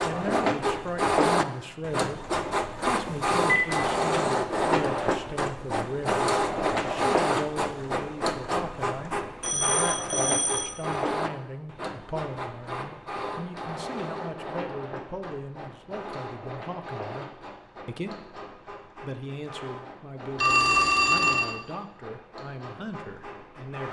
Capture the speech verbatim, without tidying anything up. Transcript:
And now it's straight down this road. It takes me two or three steps to stand for the river. The shores over leaves the Hawkeye, and the right track for Stone's Landing, Napoleon Landing. And you can see how much better Napoleon is located than Hawkeye. Thank you. But he answered my good name. I'm not a doctor, I am a hunter, and there